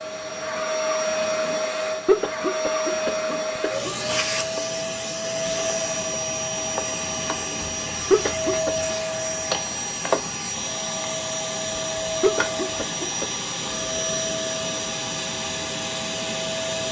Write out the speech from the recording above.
(no speech)